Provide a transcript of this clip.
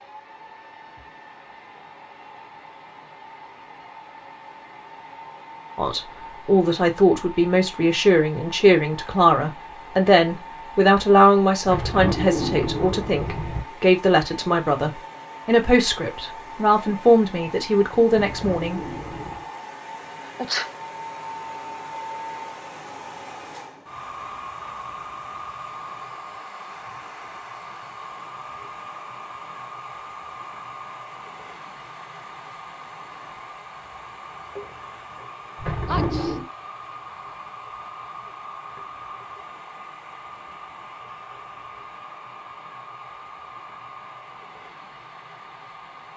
all that I thought would be most reassuring and cheering to Clara, and then, without allowing myself time to hesitate or to think, gave the letter to my brother. In a postscript, Ralph informed me that he would call the next morning.